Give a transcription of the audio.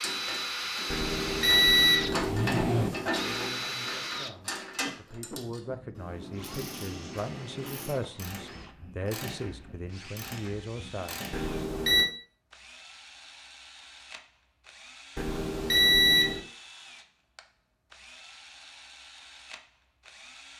People would recognise these pictures as likennesses of persons dead deceased within 20 years or so.